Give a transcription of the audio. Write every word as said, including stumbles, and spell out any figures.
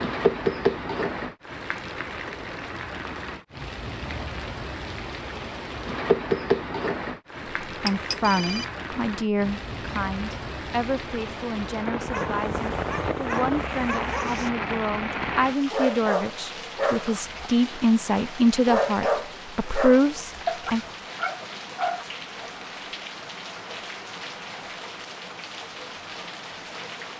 And frowning, "My dear, kind, ever faithful and generous adviser, the one friend I have in the world, Ivan Feodorovitch, with his deep insight into the heart, approves and